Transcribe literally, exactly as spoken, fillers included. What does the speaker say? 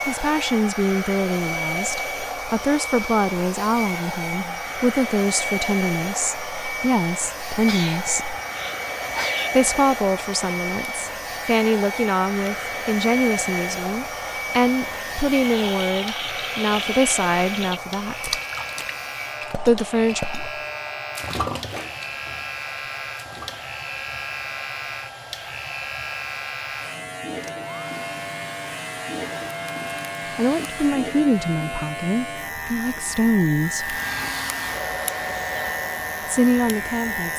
His passions being thoroughly aroused, a thirst for blood was allied with him with a thirst for tenderness. Yes, tenderness. They squabbled for some minutes, Fanny looking on with ingenuous amusement, and putting in a word, now for this side, now for that, through the furniture. I don't want to put my feet into my pocket. They're like stones. Sitting on the campbed